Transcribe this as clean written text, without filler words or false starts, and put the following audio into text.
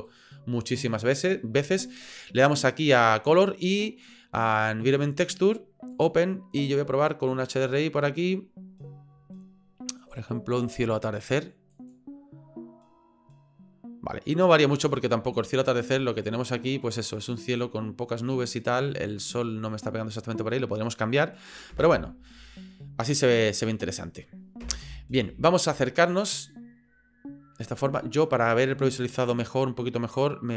muchísimas veces. Le damos aquí a Color y a Environment Texture, Open, y yo voy a probar con un HDRI por aquí. Por ejemplo, un cielo atardecer. Vale, y no varía mucho porque tampoco el cielo atardecer, lo que tenemos aquí, pues eso, es un cielo con pocas nubes y tal. El sol no me está pegando exactamente por ahí, lo podremos cambiar. Pero bueno, así se ve interesante. Bien, vamos a acercarnos de esta forma. Yo, para ver el previsualizado mejor, un poquito mejor, me